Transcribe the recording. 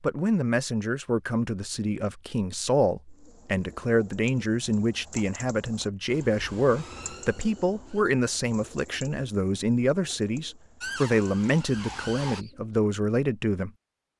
But when the messengers were come to the city of King Saul, and declared the dangers in which the inhabitants of Jabesh were, the people were in the same affliction as those in the other cities, for they lamented the calamity of those related to them.